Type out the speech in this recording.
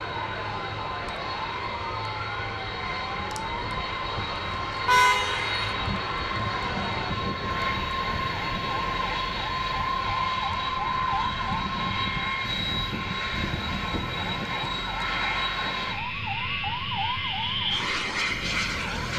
(no speech)